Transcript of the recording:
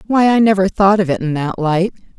Why, I never thought of it in that light.